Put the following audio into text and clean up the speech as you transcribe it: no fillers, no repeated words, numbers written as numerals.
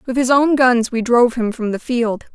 With his own guns, we drove him from the field.